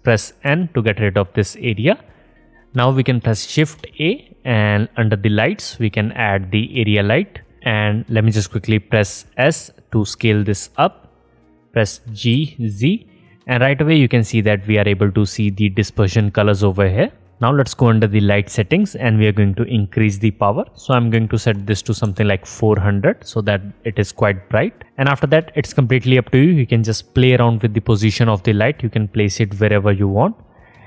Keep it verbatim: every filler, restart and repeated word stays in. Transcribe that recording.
press N to get rid of this area. Now we can press Shift A, and under the lights we can add the area light, and let me just quickly press S to scale this up, press G, Z, and right away you can see that we are able to see the dispersion colors over here. Now let's go under the light settings and we are going to increase the power. So I'm going to set this to something like four hundred so that it is quite bright. And after that, it's completely up to you. You can just play around with the position of the light. You can place it wherever you want.